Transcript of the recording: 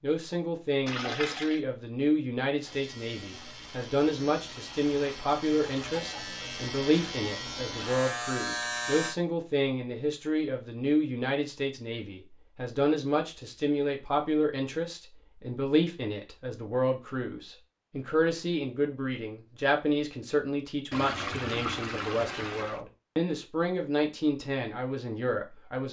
No single thing in the history of the new United States Navy has done as much to stimulate popular interest and belief in it as the world proved. No single thing in the history of the new United States Navy has done as much to stimulate popular interest and belief in it as the world cruise. In courtesy and good breeding, Japanese can certainly teach much to the nations of the Western world. In the spring of 1910, I was in Europe. I was